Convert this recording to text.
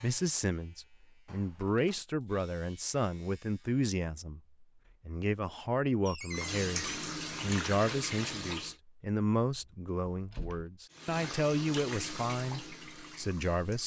Mrs. Simmons embraced her brother and son with enthusiasm, and gave a hearty welcome to Harry, whom Jarvis introduced in the most glowing words. "I tell you it was fine," said Jarvis.